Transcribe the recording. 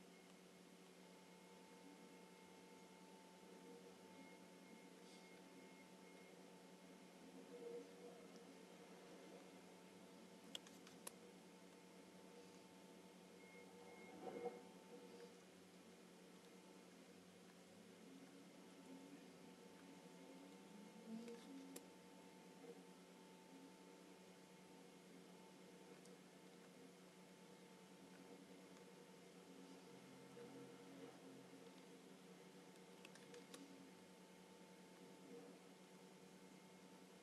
(no speech)